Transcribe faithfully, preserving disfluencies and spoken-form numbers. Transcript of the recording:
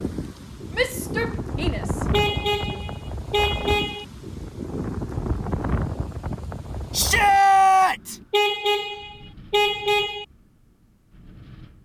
Mister Penis. Shit!